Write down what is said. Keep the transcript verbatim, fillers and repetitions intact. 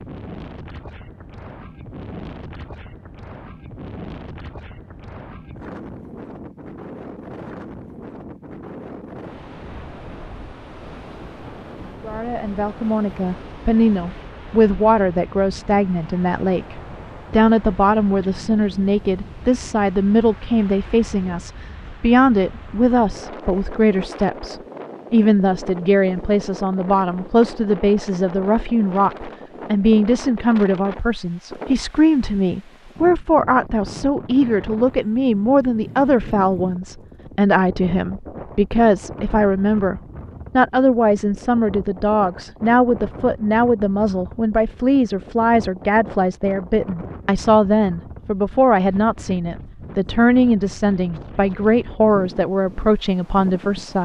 Garda and Valcamonica, Penino, with water that grows stagnant in that lake. Down at the bottom where the sinner's naked, this side the middle came they facing us, beyond it, with us, but with greater steps. Even thus did Geryon place us on the bottom, close to the bases of the rough-hewn rock, and being disencumbered of our persons, he screamed to me, "Wherefore art thou so eager to look at me more than the other foul ones?" And I to him, "Because, if I remember, not otherwise in summer do the dogs, now with the foot, now with the muzzle, when by fleas or flies or gadflies they are bitten. I saw then, for before I had not seen it, the turning and descending, by great horrors that were approaching upon divers sides.